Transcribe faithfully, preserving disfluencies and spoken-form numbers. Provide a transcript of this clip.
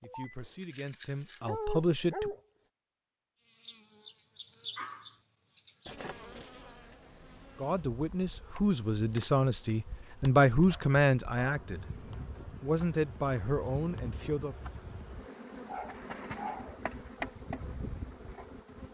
If you proceed against him, I'll publish it to... God the witness, whose was the dishonesty, and by whose commands I acted? Wasn't it by her own and Fyodor...